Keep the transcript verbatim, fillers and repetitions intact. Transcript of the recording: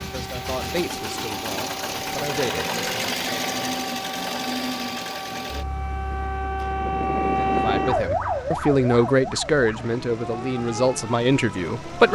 Because I thought Bates was still gone, but I waited. With him, feeling no great discouragement over the lean results of my interview, but